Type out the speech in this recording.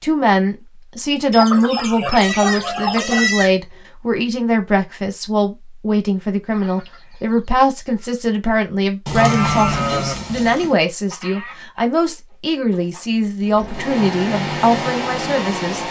Two men, seated on the movable plank on which the victim was laid, were eating their breakfasts while waiting for the criminal. Their repast consisted apparently of bread and sausages. "In any way," says Steele, "I most eagerly seized the opportunity of offering my services.